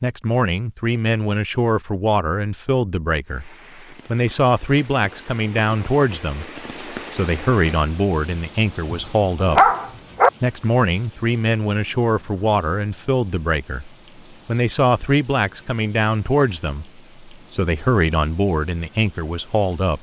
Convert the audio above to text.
Next morning, 3 men went ashore for water and filled the breaker, when they saw 3 blacks coming down towards them. So they hurried on board, and the anchor was hauled up. Next morning, 3 men went ashore for water and filled the breaker, when they saw 3 blacks coming down towards them. So they hurried on board, and the anchor was hauled up.